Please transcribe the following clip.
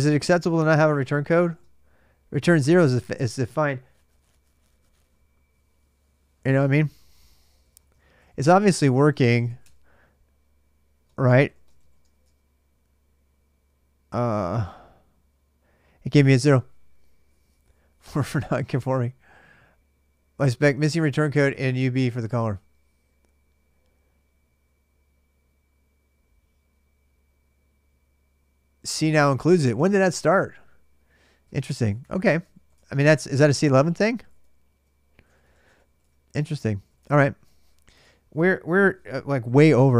Is it acceptable to not have a return code? Return 0 is fine. You know what I mean? It's obviously working, right? It gave me a 0 for not conforming. My spec missing return code and UB for the caller. C now includes it. When did that start? Interesting. Okay. I mean, is that a C11 thing? Interesting. All right. We're like way over.